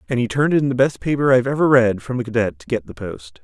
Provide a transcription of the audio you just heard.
and he turned in the best paper I've ever read from a cadet to get the post.